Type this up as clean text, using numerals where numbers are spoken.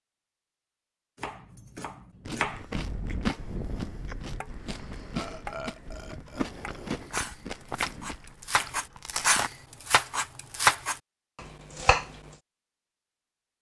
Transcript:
(no speech)